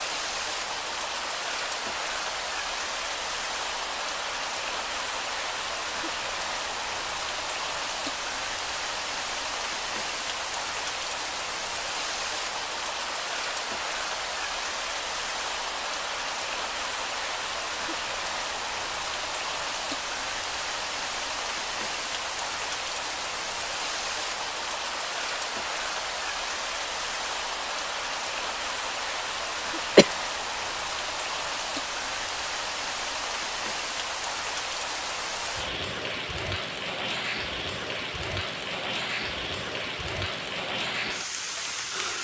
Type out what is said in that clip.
(no speech)